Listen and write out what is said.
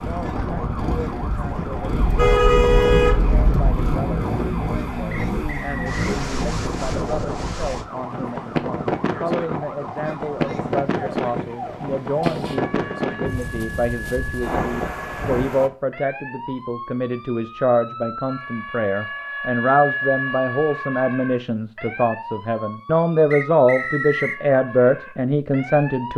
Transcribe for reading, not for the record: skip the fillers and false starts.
Following the example of the President Apostles, he adorned Jesus of dignity by his virtuous deeds, for he both protected the people committed to his charge by constant prayer, and roused them by wholesome admonitions to thoughts of heaven. Known their resolve to Bishop Eadbert, and he consented to